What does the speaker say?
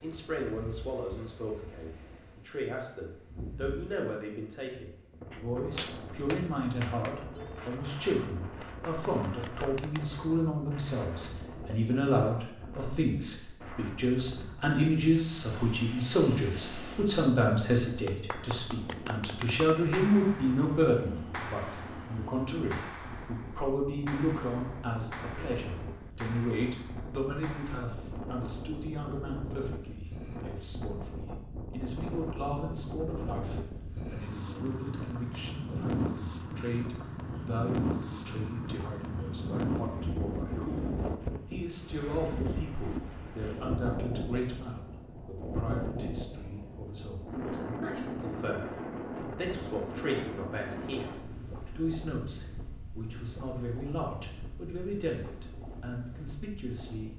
In spring, when the swallows and storks came, the tree asked them, "Don't you know where they've been taken?" Boys, pure in mind and heart, almost children, are fond of talking in school among themselves, and even aloud, of things, pictures, and images of which even soldiers would sometimes hesitate to speak. And to shelter him would be no burden, but, on the contrary, would probably be looked on as a pleasure. At any rate, Dominic would have understood the younger man perfectly, if scornfully. In his mingled love and scorn of life, and in the bewildered conviction of having been betrayed, dying, betrayed he hardly knows by what or by whom, he is still of the people, their undoubted great man, with a private history of his own. What a nice little fern! This was what the tree could not bear to hear. To his nose, which was not very large, but very delicate, and conspicuously